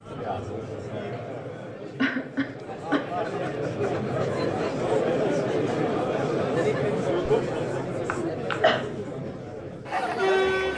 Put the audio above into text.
(no speech)